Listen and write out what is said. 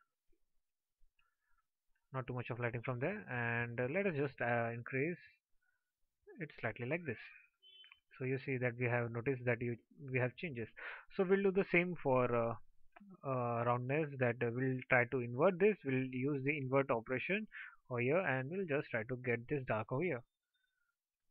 Not too much of lighting from there, and let us just increase it slightly like this. So you see that we have noticed that we have changes. So we'll do the same for roundness, that we'll try to invert this. We'll use the invert operation over here, and we'll just try to get this dark over here.